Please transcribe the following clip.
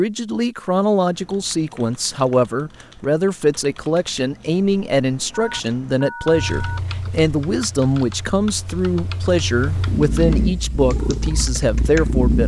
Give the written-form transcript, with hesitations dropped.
rigidly chronological sequence, however, rather fits a collection aiming at instruction than at pleasure, and the wisdom which comes through pleasure within each book, the pieces have therefore been